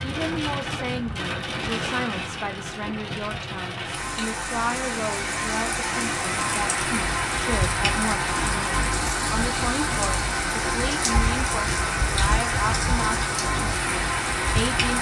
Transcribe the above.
Even the most sanguine were silenced by the surrender of Yorktown, and the cry arose throughout the country that peace should at once be made. On the 24th, the fleet and reinforcements arrived off the Moss River, 8